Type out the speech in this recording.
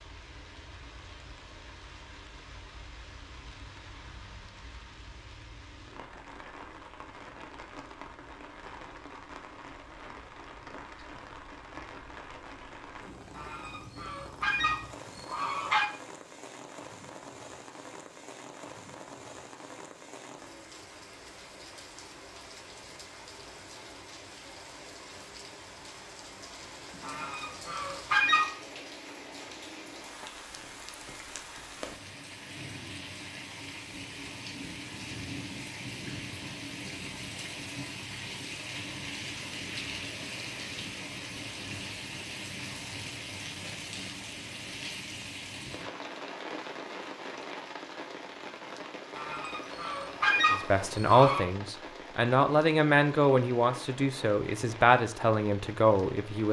Best in all things, and not letting a man go when he wants to do so is as bad as telling him to go if he